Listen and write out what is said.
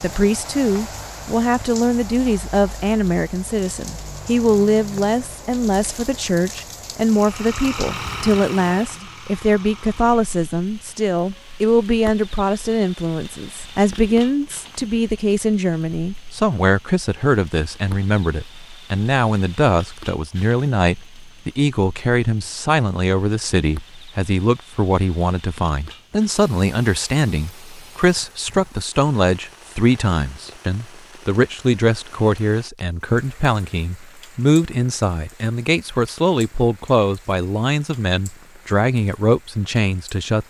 The priest, too, will have to learn the duties of an American citizen. He will live less and less for the church and more for the people, till at last, if there be Catholicism still, it will be under Protestant influences, as begins to be the case in Germany. Somewhere Chris had heard of this and remembered it, and now in the dusk that was nearly night, the eagle carried him silently over the city as he looked for what he wanted to find. Then suddenly, understanding, Chris struck the stone ledge 3 times, and the richly dressed courtiers and curtained palanquin moved inside, and the gates were slowly pulled closed by lines of men dragging at ropes and chains to shut